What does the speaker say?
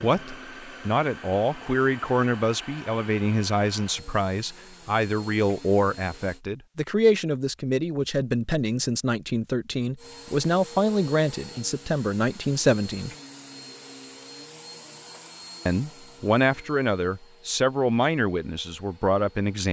"What? Not at all?" queried Coroner Busby, elevating his eyes in surprise, either real or affected. The creation of this committee, which had been pending since 1913, was now finally granted in September 1917. And, one after another, several minor witnesses were brought up and examined.